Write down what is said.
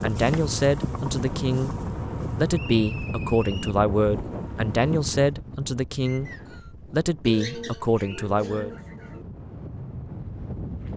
And Daniel said unto the king, Let it be according to thy word. And Daniel said unto the king, Let it be according to thy word.